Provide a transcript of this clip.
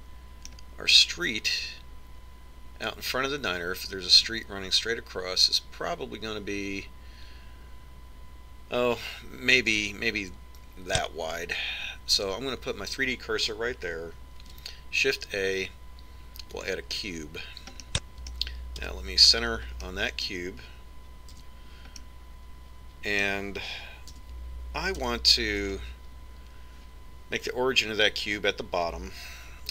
Our street out in front of the diner, if there's a street running straight across, is probably going to be, oh, maybe that wide. So I'm going to put my 3D cursor right there. Shift A, we'll add a cube. Now let me center on that cube, and I want to make the origin of that cube at the bottom.